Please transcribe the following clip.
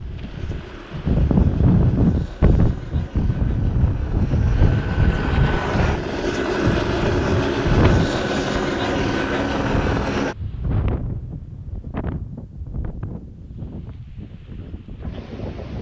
(no speech)